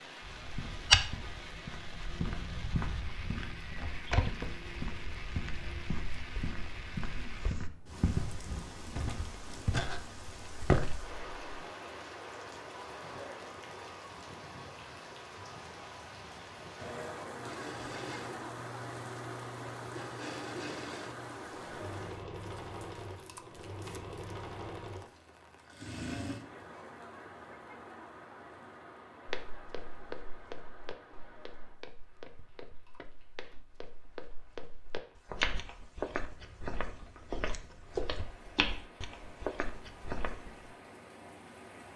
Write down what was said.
(no speech)